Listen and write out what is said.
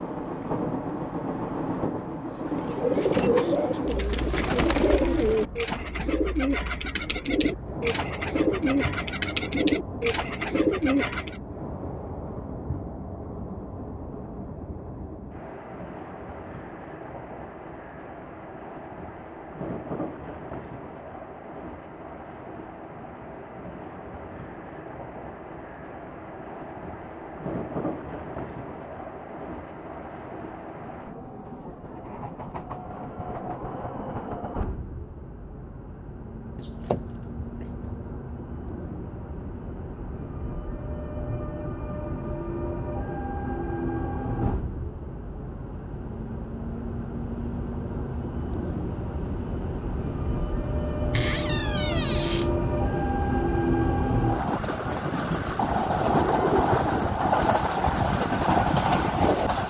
(no speech)